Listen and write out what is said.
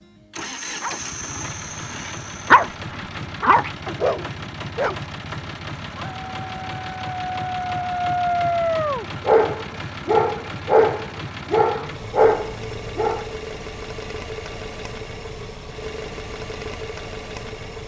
(no speech)